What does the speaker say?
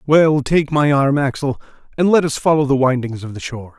"Well, take my arm, Axel, and let us follow the windings of the shore."